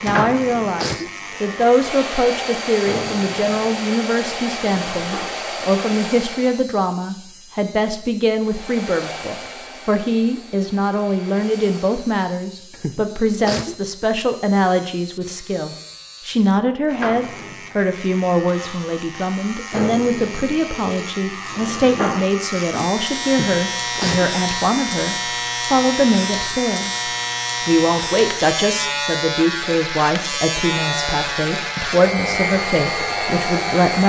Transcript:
Now I realize that those who approach the theory from the general university standpoint, or from the history of the drama, had best begin with Freeburg's book, for he is not only learned in both matters, but presents the special analogies with skill. She nodded her head, heard a few more words from Lady Drummond, and then with a pretty apology, and a statement made so that all should hear her, and her aunt wanted her, followed the maid upstairs. "We won't wait, Duchess," said the Duke to his wife at 8:03, towards Silver Fate, which would let